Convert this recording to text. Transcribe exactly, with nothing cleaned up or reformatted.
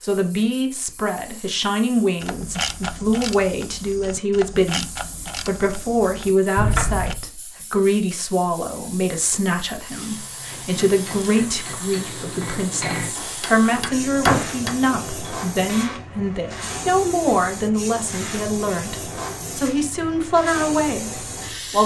So the bee spread his shining wings and flew away to do as he was bidden. But before he was out of sight, a greedy swallow made a snatch at him, and to the great grief of the princess, her messenger was beaten up then and there, no more than the lesson he had learned. So he soon fluttered away,